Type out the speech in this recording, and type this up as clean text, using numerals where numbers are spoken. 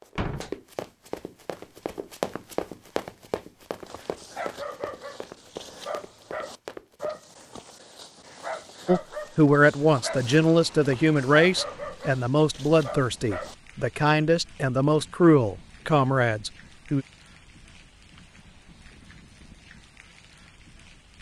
Who were at once the gentlest of the human race and the most bloodthirsty, the kindest and the most cruel comrades,